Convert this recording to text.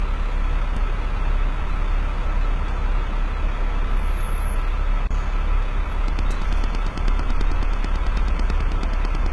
(no speech)